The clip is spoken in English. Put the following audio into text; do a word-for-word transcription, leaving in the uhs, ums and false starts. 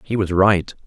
He was right.